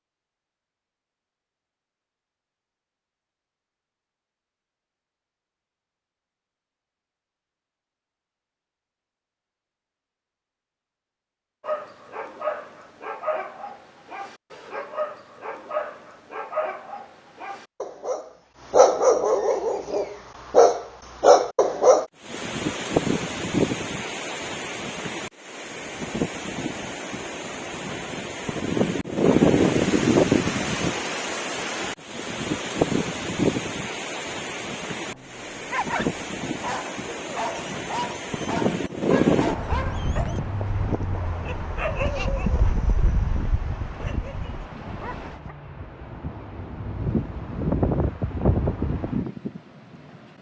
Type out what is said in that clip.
(no speech)